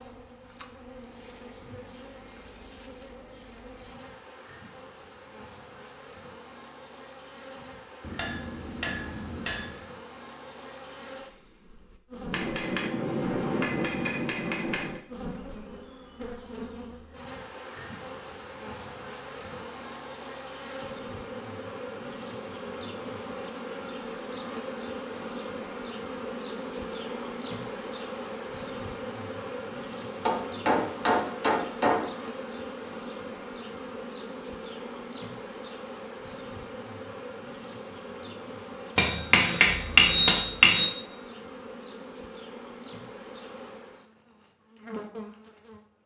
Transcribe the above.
(no speech)